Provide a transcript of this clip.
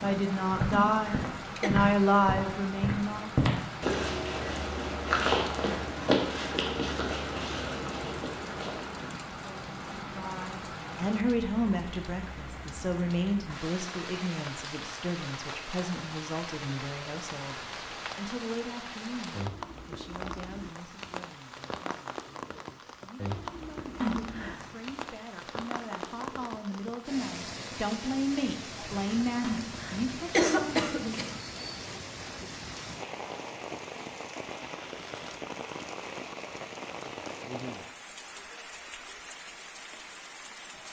I did not die, and I alive remain not. Anne hurried home after breakfast, and so remained in blissful ignorance of the disturbance which presently resulted in the very household, until the late afternoon, when she went down to Mrs. Williams. Spring bed or come out of that hot hall in the middle of the night. Don't blame me, blame Nanny. You put it on.